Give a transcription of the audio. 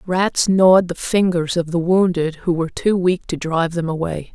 Rats gnawed the fingers of the wounded who were too weak to drive them away.